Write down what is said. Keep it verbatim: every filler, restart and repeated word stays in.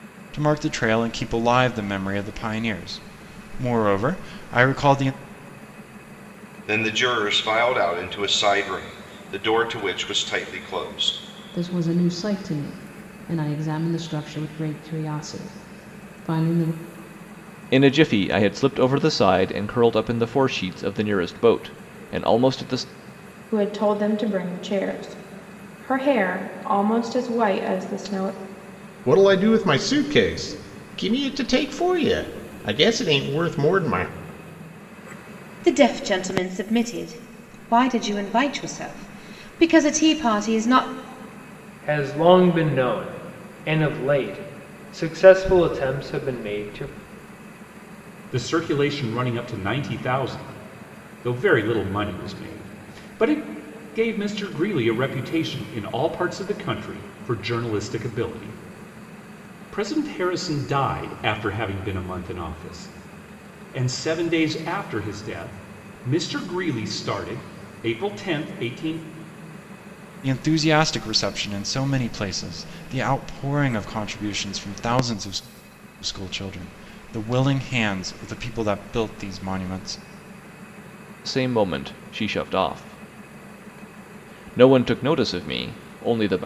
to mark the trail and keep alive the memory of the pioneers. Moreover, I recalled the... Then the jurors filed out into a side room, the door to which was tightly closed. This was a new sight to me, and I examined the structure with great curiosity. Finding the... In a jiffy, I had slipped over the side and curled up in the foresheets of the nearest boat, and almost at the... Who had told them to bring the chairs. Her hair, almost as white as the snow... What'll I do with my suitcase? Gimme it to take for you. I guess it ain't worth more than my... The deaf gentleman submitted. Why did you invite yourself? Because a tea party is not... Has long been known, and of late, successful attempts have been made to... The circulation running up to ninety thousand, though very little money was made. But it gave Mister Greeley a reputation in all parts of the country for journalistic ability. President Harrison died after having been a month in office. And seven days after his death, Mister Greeley started, April tenth, eighteen... The enthusiastic reception in so many places, the outpouring of contributions from thousands of school children, the willing hands of the people that built these monuments. Same moment, she shoved off. No one took notice of me, only the